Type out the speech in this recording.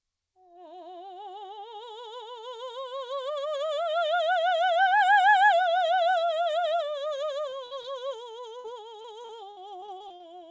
(no speech)